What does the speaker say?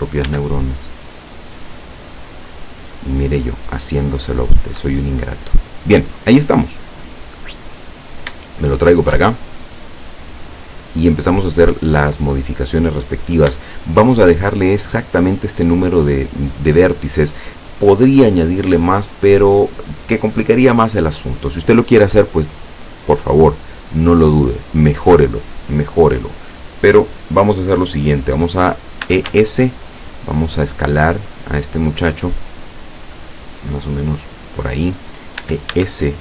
propias neuronas. Y mire yo, haciéndoselo a usted, soy un ingrato. Bien, ahí estamos. Me lo traigo para acá. Y empezamos a hacer las modificaciones respectivas. Vamos a dejarle exactamente este número de vértices. Podría añadirle más, pero que complicaría más el asunto. Si usted lo quiere hacer, pues por favor, no lo dude, mejórelo. Pero vamos a hacer lo siguiente, vamos a ES, vamos a escalar a este muchacho, más o menos por ahí, ES